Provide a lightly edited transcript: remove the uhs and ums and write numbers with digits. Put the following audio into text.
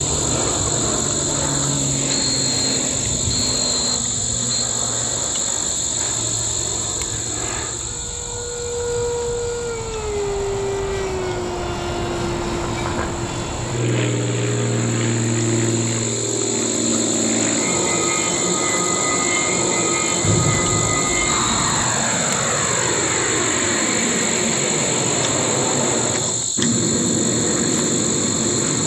(no speech)